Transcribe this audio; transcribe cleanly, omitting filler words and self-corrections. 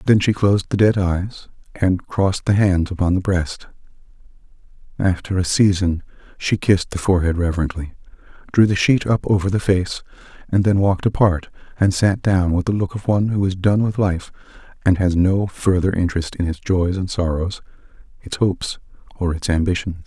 Then she closed the dead eyes and crossed the hands upon the breast. After a season, she kissed the forehead reverently, drew the sheet up over the face, and then walked apart and sat down with the look of one who is done with life and has no further interest in its joys and sorrows, its hopes or its ambitions.